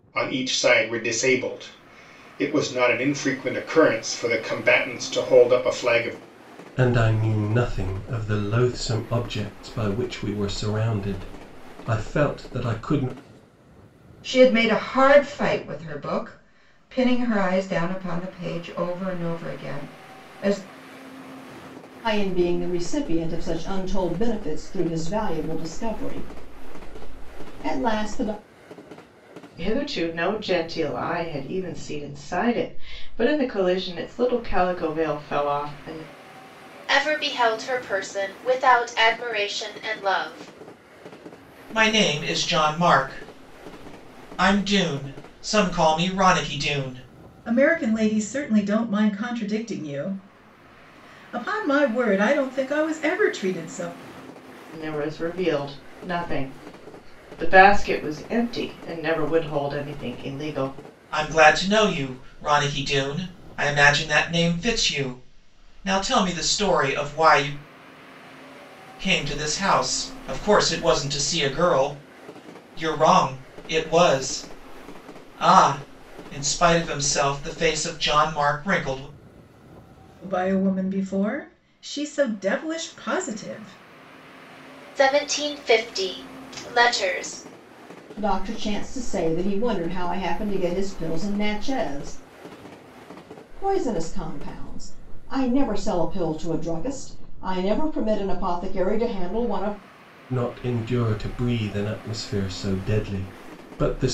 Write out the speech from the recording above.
on each side were disabled. It was not an infrequent occurrence for the combatants to hold up a flag of... And I knew nothing of the loathsome objects by which we were surrounded. I felt that I couldn't... She had made a hard fight with her book, pinning her eyes down upon the page over and over again, as I in being the recipient of such untold benefits through his valuable discovery. At last the Hitherto no genteel eye had even seen inside it, but in the collision its little calico veil fell off, and ever beheld her person without admiration and love. My name is John Mark. I'm Doone. Some call me Ronicky Doone. American ladies certainly don't mind contradicting you. Upon my word, I don't think I was ever treated so. And there was revealed nothing. The basket was empty and never would hold anything illegal. I'm glad to know you, Ronicky Doone. I imagine that name fits you. Now tell me the story of why you came to this house. Of course it wasn't to see a girl. You're wrong. It was. Ah, in spite of himself, the face of John Mark wrinkled. By a woman before? She's so devilish positive. 1750. Letters. The doctor chanced to say that he wondered how I happened to get his pills in Natchez. Poisonous compounds. I never sell a pill to a druggist. I never permit an apothecary to handle one of... Not endure to breathe an atmosphere so deadly. But the